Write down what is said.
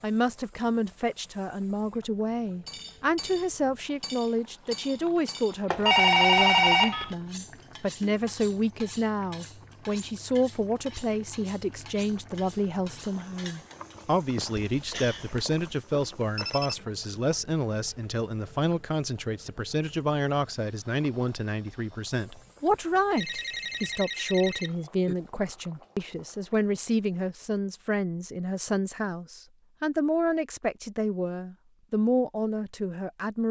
I must have come and fetched her and Margaret away." And to herself she acknowledged that she had always thought her brother-in-law rather a weak man, but never so weak as now, when she saw for what a place he had exchanged the lovely Helston home. Obviously, at each step, the percentage of feldspar in phosphorus is less and less until in the final concentrates the percentage of iron oxide is 91 to 93%. "What right?" He stopped short in his vehement question, as when receiving her son's friends in her son's house. And the more unexpected they were, the more honour to her admirable